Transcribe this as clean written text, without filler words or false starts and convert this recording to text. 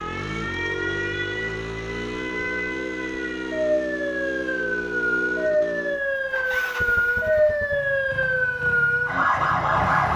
(no speech)